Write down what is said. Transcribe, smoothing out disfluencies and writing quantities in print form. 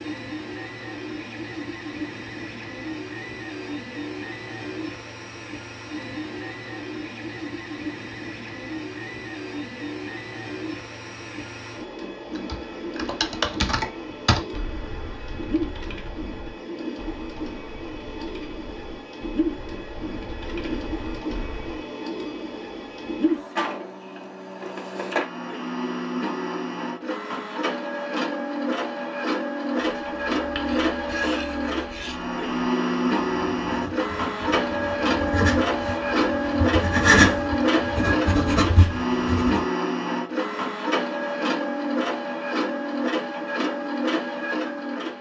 (no speech)